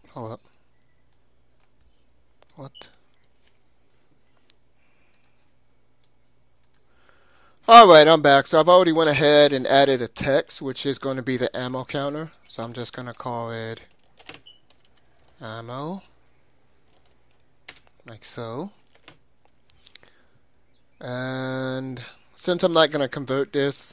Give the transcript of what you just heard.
Hold up. What? Alright, I'm back. So I've already went ahead and added a text, which is going to be the ammo counter. So I'm just going to call it ammo, like so. And since I'm not going to convert this